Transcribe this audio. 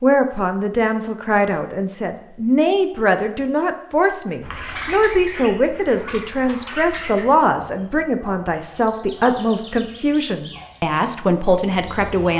Whereupon the damsel cried out and said, Nay, brother, do not force me, nor be so wicked as to transgress the laws and bring upon thyself the utmost confusion. I asked when Polton had crept away